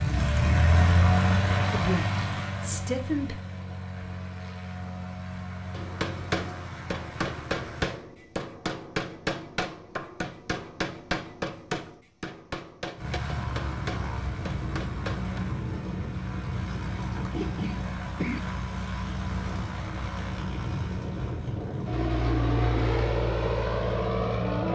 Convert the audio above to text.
The room stiffened.